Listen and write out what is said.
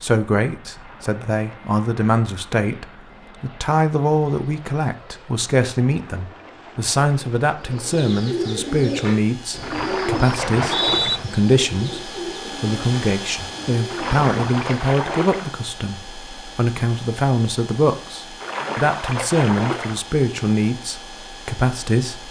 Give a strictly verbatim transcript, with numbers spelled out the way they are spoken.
So great, said they, are the demands of state, the tithe of all that we collect will scarcely meet them. The science of adapting sermons to the spiritual needs, capacities, and conditions of the congregation. They have apparently been compelled to give up the custom, on account of the foulness of the books. Adapting sermons to the spiritual needs, capacities,